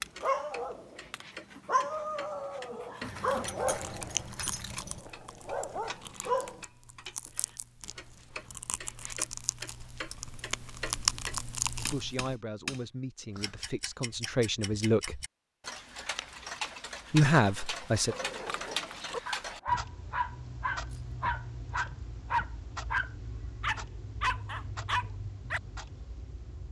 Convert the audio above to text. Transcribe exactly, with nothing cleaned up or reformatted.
Bushy eyebrows almost meeting with the fixed concentration of his look. "You have," I said.